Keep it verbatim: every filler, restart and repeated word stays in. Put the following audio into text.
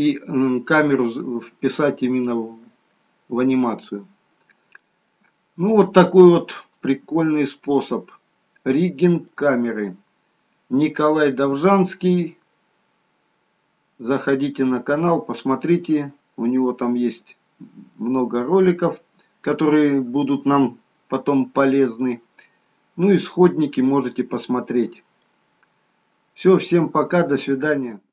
и камеру вписать именно в анимацию. Ну вот такой вот прикольный способ. Риггинг камеры. Николай Довжанский. Заходите на канал, посмотрите. У него там есть много роликов, которые будут нам потом полезны. Ну, исходники можете посмотреть. Все, всем пока, до свидания.